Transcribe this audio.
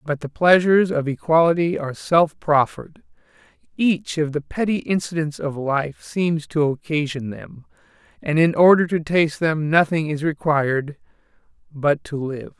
but the pleasures of equality are self-proffered. Each of the petty incidents of life seems to occasion them, and in order to taste them nothing is required but to live.